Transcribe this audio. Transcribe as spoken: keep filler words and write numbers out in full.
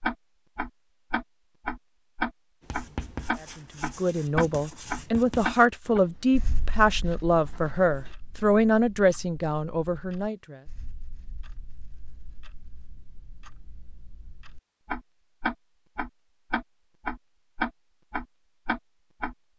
Him to be good and noble, and with a heart full of deep, passionate love for her. Throwing on a dressing gown over her night dress,